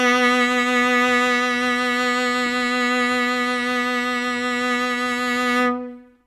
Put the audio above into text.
(no speech)